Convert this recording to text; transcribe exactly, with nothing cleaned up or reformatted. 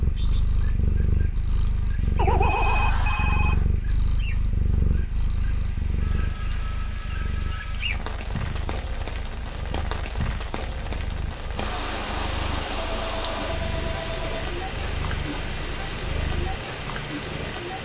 (no speech)